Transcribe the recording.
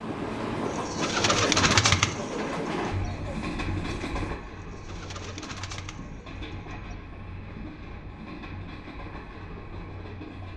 (no speech)